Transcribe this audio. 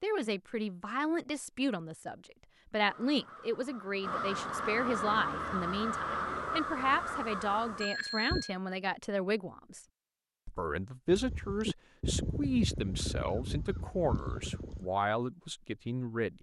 There was a pretty violent dispute on the subject, but at length it was agreed that they should spare his life in the meantime, and perhaps have a dog dance round him when they got to their wigwams. And the visitors squeezed themselves into corners while it was getting ready.